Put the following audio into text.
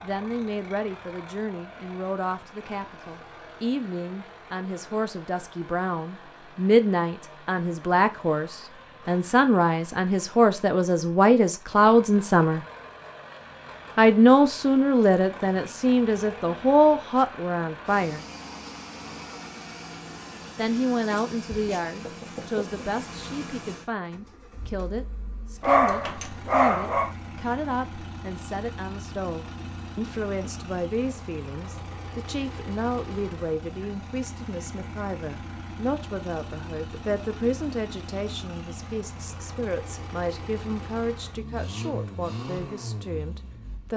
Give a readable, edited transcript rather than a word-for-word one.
Then they made ready for the journey and rode off to the capital. Evening on his horse of dusky brown, midnight on his black horse, and sunrise on his horse that was as white as clouds in summer. I'd no sooner lit it than it seemed as if the whole hut were on fire. Then he went out into the yard, chose the best sheep he could find, killed it, skinned it, cleaned it, cut it up, and set it on the stove. Influenced by these feelings, the chief now led Waverley in quest of Miss Mac Ivor, not without the hope that the present agitation of his guest's spirits might give him courage to cut short what Fergus termed the